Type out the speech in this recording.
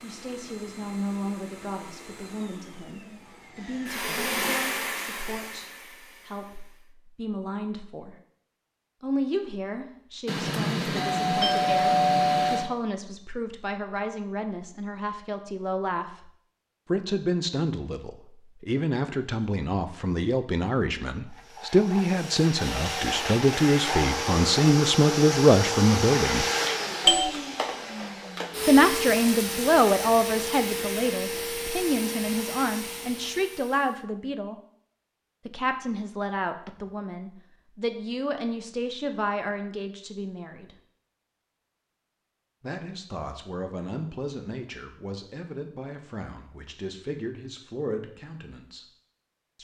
Eustacia was now no longer the goddess, but the woman to him. The being to care, support, help, be maligned for. "Only you here," she exclaimed with a disappointed air. His Holiness was proved by her rising redness and her half-guilty low laugh. Fritz had been stunned a little. Even after tumbling off from the yelping Irishman, still he had sense enough to struggle to his feet on seeing the smugglers rush from the building. The master aimed a blow at Oliver's head with the ladle, pinioned him in his arm, and shrieked aloud for the beetle. "The captain has let out at the woman that you and Eustacia Vi are engaged to be married." That his thoughts were of an unpleasant nature was evident by a frown which disfigured his florid countenance.